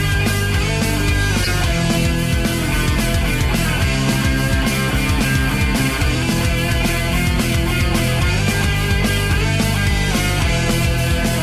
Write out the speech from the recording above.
(no speech)